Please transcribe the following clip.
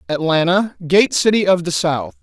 Atlanta, Gate City of the South.